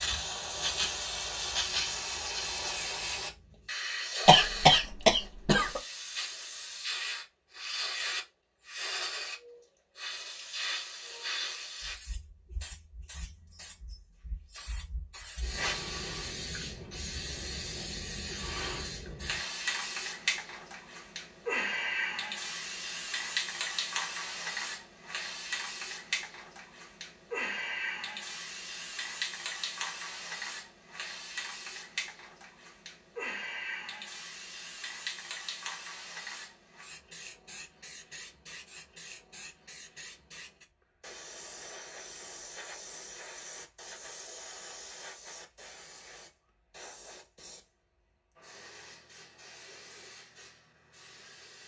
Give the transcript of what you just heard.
(no speech)